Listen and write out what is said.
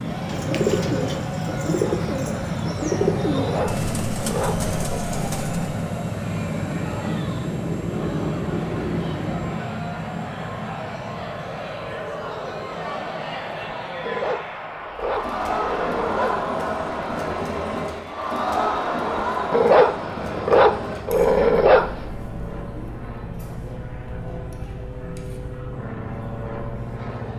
(no speech)